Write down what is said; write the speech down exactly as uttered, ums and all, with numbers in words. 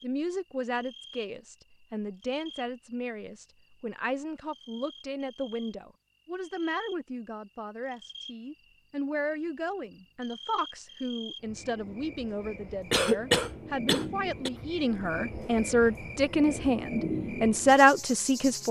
The music was at its gayest, and the dance at its merriest, when Eisenkopf looked in at the window. "What is the matter with you, godfather?" asked he, "and where are you going?" And the fox, who, instead of weeping over the dead bear, had been quietly eating her, answered, "Stick in his hand," and set out to seek his fortune.